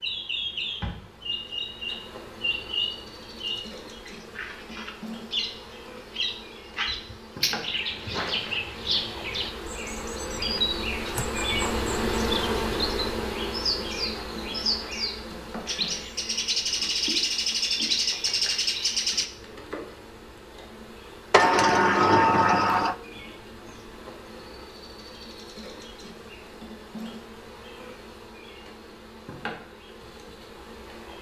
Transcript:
(no speech)